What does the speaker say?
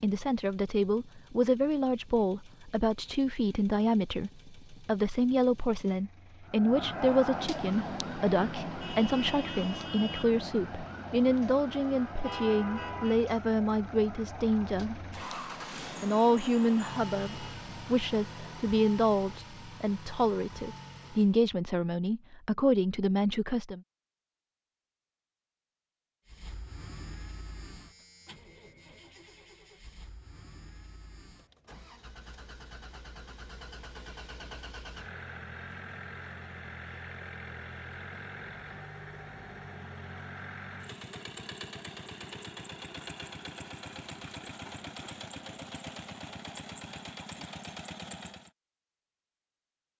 In the center of the table was a very large bowl about 2 feet in diameter, of the same yellow porcelain, in which there was a chicken, a duck, and some shark fins in a clear soup. "In indulging and pitying lay ever my greatest danger, and all human hubbub wisheth to be indulged and tolerated." The engagement ceremony, according to the Manchu custom.